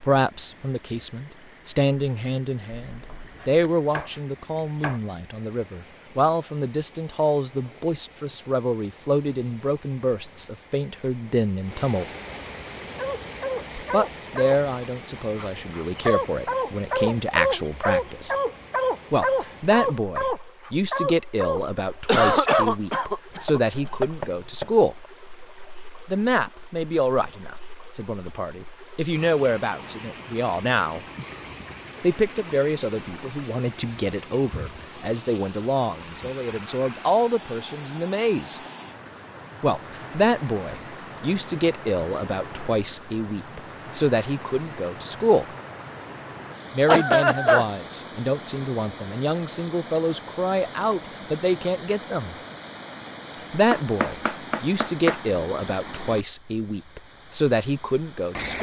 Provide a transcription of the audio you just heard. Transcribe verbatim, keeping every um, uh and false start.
Perhaps from the casement, standing hand in hand, they were watching the calm moonlight on the river, while from the distant halls the boisterous revelry floated in broken bursts of faint-heard din and tumult. But there, I don't suppose I should really care for it when it came to actual practice. Well, that boy used to get ill about twice a week, so that he couldn't go to school. "The map may be all right enough," said one of the party, "if you know whereabouts we are now." They picked up various other people who wanted to get it over as they went along until they had absorbed all the persons in the maze. Well, that boy used to get ill about twice a week, so that he couldn't go to school. Married men have wives and don't seem to want them, and young single fellows cry out that they can't get them. That boy used to get ill about twice a week, so that he couldn't go to school.